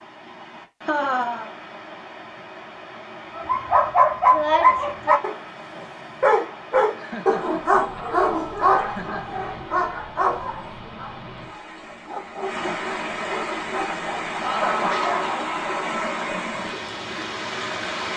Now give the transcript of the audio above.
(no speech)